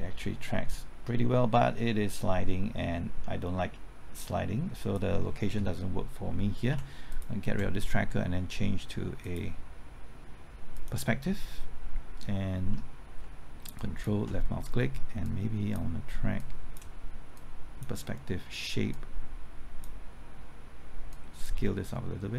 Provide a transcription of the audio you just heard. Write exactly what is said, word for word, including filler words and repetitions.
actually tracks pretty well, but it is sliding and I don't like sliding, so the location doesn't work for me here. I'll get rid of this tracker and then change to a perspective and control left mouse click, and maybe I want to track perspective shape, scale this up a little bit.